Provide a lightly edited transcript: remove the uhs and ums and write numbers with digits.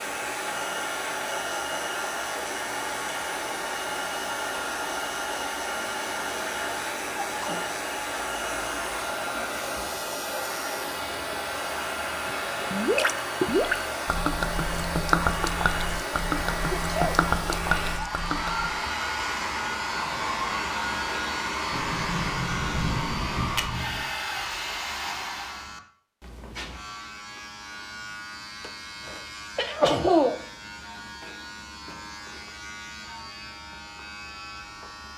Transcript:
(no speech)